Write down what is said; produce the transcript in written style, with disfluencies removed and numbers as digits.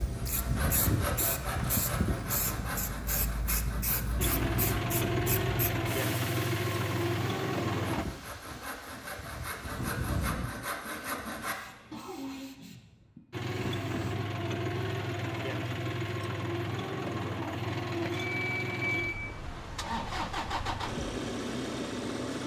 (no speech)